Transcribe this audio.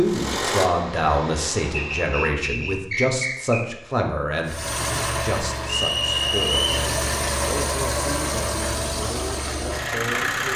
Who trod down the sated generation with just such clamor and just such scorn?